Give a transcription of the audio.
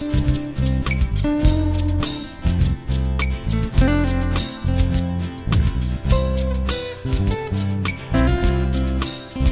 (no speech)